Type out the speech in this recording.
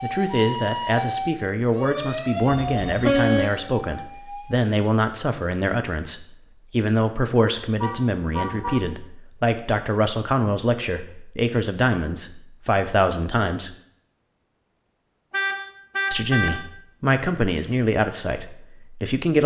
The truth is that, as a speaker, your words must be born again every time they are spoken. Then they will not suffer in their utterance, even though perforce committed to memory and repeated, like Dr. Russell Conwell's lecture, "Acres of Diamonds," 5,000 times. Mr. Jimmy, my company is nearly out of sight. If you can get